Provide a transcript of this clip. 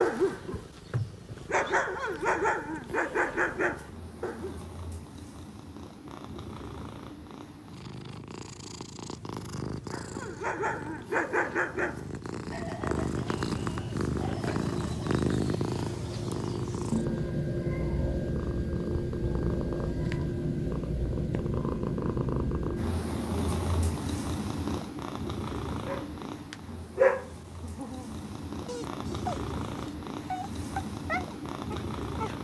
(no speech)